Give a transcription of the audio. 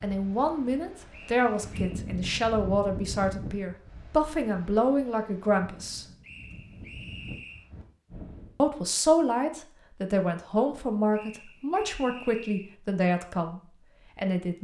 and in 1 minute there was Kit in the shallow water beside the pier, puffing and blowing like a grampus. The boat was so light that they went home from market much more quickly than they had come, and they did